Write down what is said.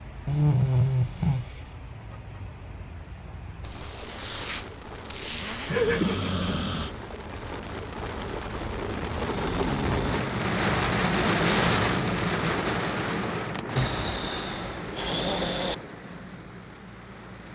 (no speech)